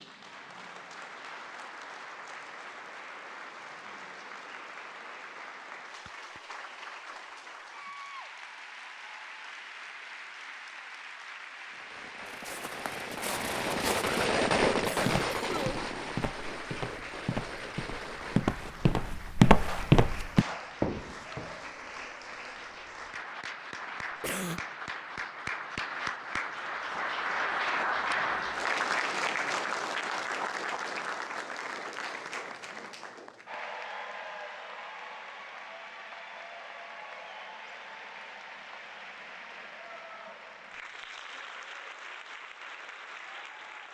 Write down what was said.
(no speech)